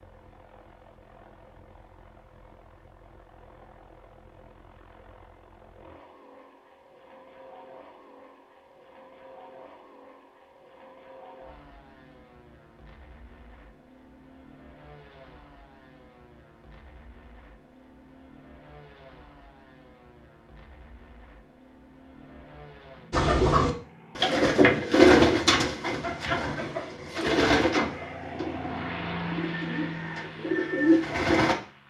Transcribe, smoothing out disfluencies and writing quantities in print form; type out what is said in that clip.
(no speech)